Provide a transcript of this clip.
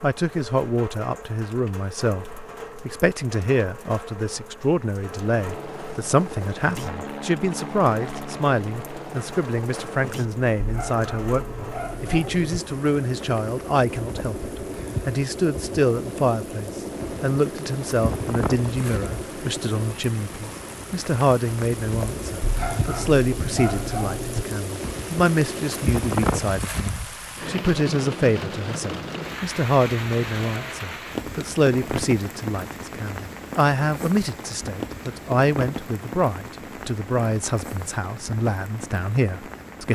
I took his hot water up to his room myself, expecting to hear, after this extraordinary delay, that something had happened. She had been surprised, smiling, and scribbling Mr. Franklin's name inside her workbook. If he chooses to ruin his child, I cannot help it. And he stood still at the fireplace, and looked at himself in a dingy mirror which stood on the chimney-piece. Mr. Harding made no answer, but slowly proceeded to light his candle. My mistress knew the weak side of me. She put it as a favour to herself. Mr. Harding made no answer, but slowly proceeded to light his candle. I have omitted to state that I went with the bride to the bride's husband's house and lands down here.